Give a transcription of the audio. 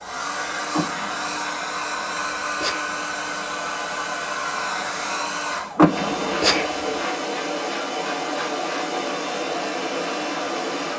(no speech)